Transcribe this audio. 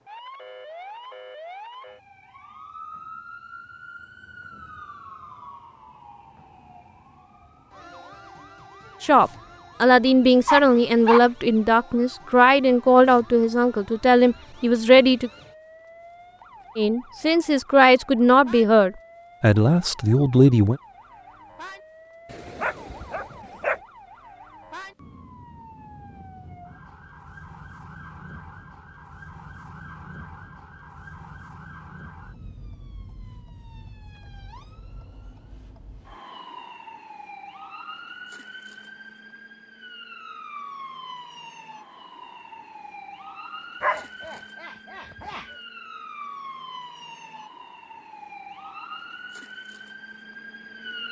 Shocked, Aladdin, being suddenly enveloped in darkness, cried and called out to his uncle to tell him he was ready to in, since his cries could not be heard. At last the old lady went